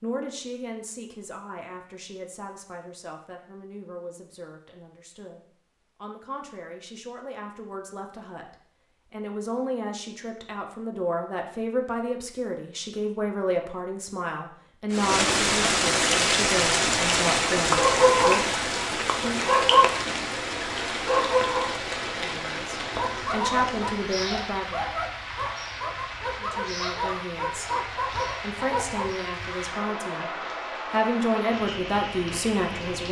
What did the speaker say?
Nor did she again seek his eye after she had satisfied herself that her maneuver was observed and understood. On the contrary, she shortly afterwards left a hut, and it was only as she tripped out from the door that, favored by the obscurity, she gave Waverley a parting smile and nodded significantly to and Chaplain to the bearing of Bradley, continuing with their hands, and Frank standing after his bride team, having joined Edward with that view soon after his